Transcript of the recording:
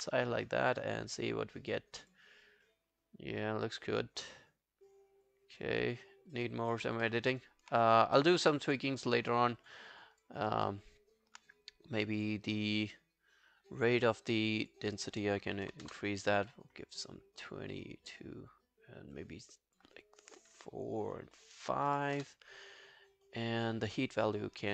side like that and see what we get. Yeah, looks good. Okay, need more some editing. I'll do some tweakings later on. Maybe the rate of the density, I can increase that. We'll give some 22 and maybe like 4 and 5. And the heat value can